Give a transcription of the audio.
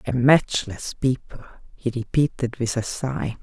A matchless people, he repeated with a sigh.